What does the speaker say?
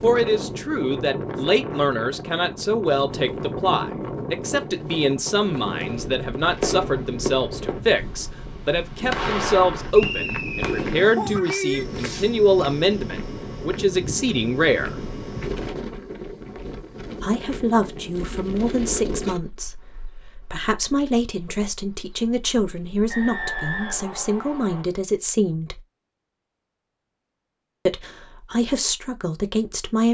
For it is true that late learners cannot so well take the ply, except it be in some minds that have not suffered themselves to fix, but have kept themselves open, and prepared to receive continual amendment, which is exceeding rare. I have loved you for more than 6 months. Perhaps my late interest in teaching the children here has not been so single-minded as it seemed. But I have struggled against my